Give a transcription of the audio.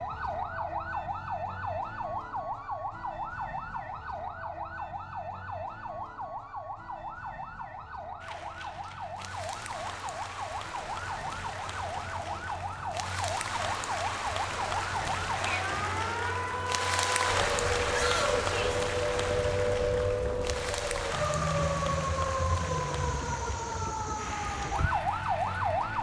(no speech)